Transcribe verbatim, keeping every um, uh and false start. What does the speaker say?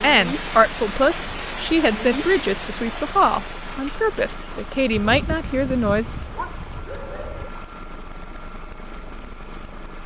And, artful puss, she had sent Bridget to sweep the hall, on purpose, that Katie might not hear the noise